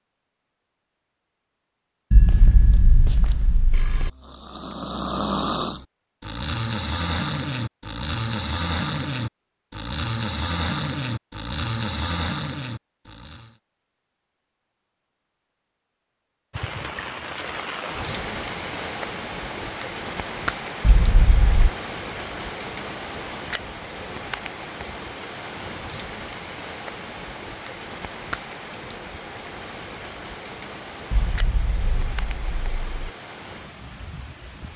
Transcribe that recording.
(no speech)